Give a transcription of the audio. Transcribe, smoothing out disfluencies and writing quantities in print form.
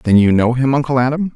Then you know him, Uncle Adam?